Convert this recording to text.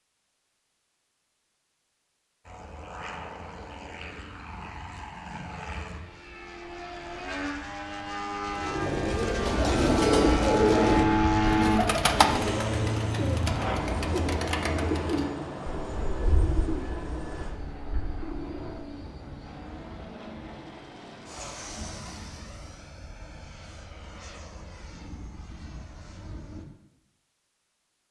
(no speech)